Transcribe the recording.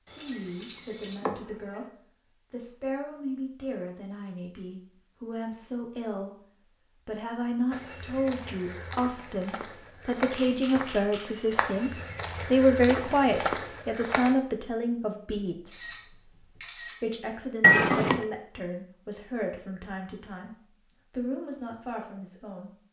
"See," said the man to the girl, "the sparrow may be dearer than I may be, who am so ill; but have I not told you often that the caging of birds is a sin? They were very quiet, yet the sound of the telling of beads, which accidentally struck the lectern, was heard from time to time. The room was not far from his own.